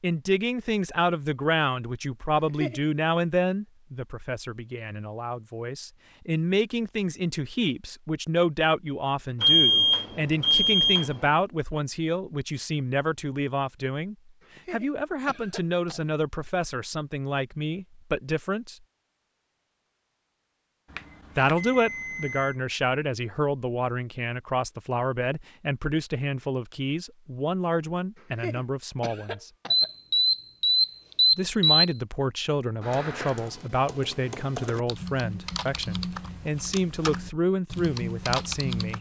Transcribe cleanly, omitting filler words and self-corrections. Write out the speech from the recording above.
In digging things out of the ground, which you probably do now and then, the professor began in a loud voice, in making things into heaps, which no doubt you often do, and in kicking things about with one's heel, which you seem never to leave off doing, have you ever happened to notice another professor something like me, but different? That'll do it, the gardener shouted as he hurled the watering can across the flower bed and produced a handful of keys, one large one and a number of small ones. This reminded the poor children of all the troubles about which they'd come to their old friend, Affection, and seemed to look through and through me without seeing me.